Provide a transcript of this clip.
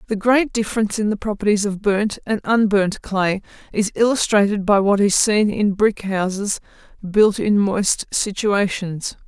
The great difference in the properties of burnt and unburnt clay is illustrated by what is seen in brick houses built in moist situations.